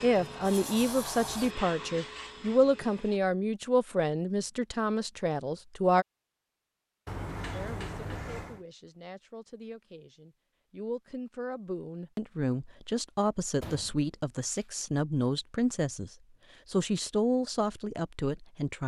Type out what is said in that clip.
If, on the eve of such a departure, you will accompany our mutual friend, Mr. Thomas Traddles, to our reciprocate the wishes natural to the occasion, you will confer a boon room just opposite the suite of the 6 snub-nosed princesses. So she stole softly up to it and tried